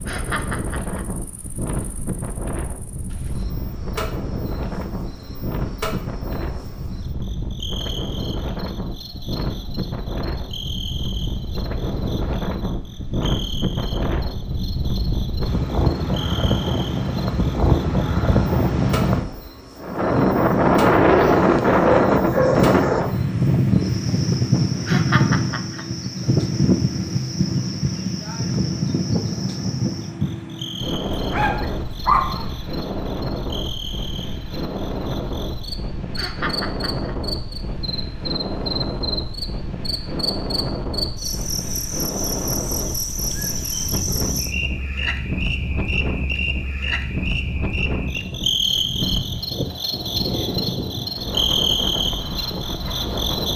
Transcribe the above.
(no speech)